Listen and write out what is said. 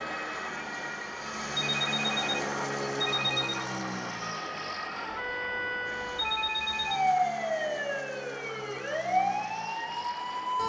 (no speech)